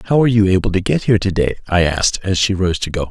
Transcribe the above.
"How are you able to get here today?" I asked as she rose to go.